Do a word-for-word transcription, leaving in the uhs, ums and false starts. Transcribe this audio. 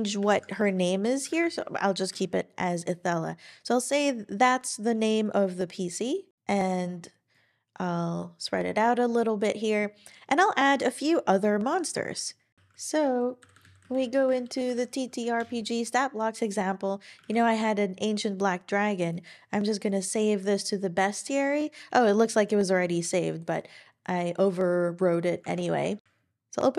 what her name is here, so I'll just keep it as Ithella. So I'll say that's the name of the P C, and I'll spread it out a little bit here, and I'll add a few other monsters. So we go into the T T R P G stat blocks example. You know, I had an ancient black dragon. I'm just going to save this to the bestiary. Oh, it looks like it was already saved, but I overrode it anyway. So I'll open